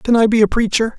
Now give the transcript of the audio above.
Can I be a preacher?